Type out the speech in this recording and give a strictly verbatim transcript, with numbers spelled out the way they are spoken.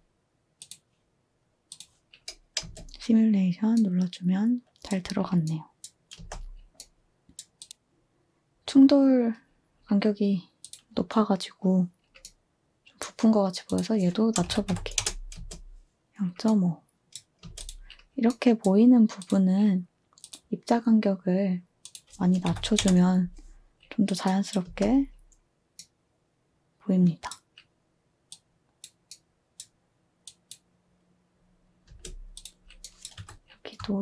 시뮬레이션 눌러주면 잘 들어갔네요. 충돌 간격이 높아가지고 좀 부푼 것 같이 보여서 얘도 낮춰볼게요. 영 점 오. 이렇게 보이는 부분은 입자 간격을 많이 낮춰주면 좀 더 자연스럽게 보입니다.